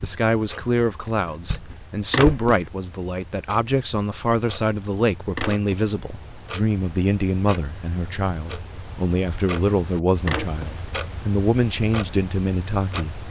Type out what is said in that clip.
The sky was clear of clouds, and so bright was the light that objects on the farther side of the lake were plainly visible. Dream of the Indian mother and her child. Only after a little there was no child, and the woman changed into Minnetaki.